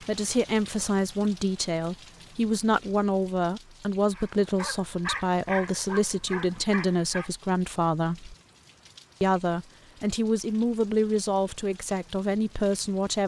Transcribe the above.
Let us here emphasize one detail. He was not won over, and was but little softened by all the solicitude and tenderness of his grandfather. The other, and he was immovably resolved to exact of any person whatever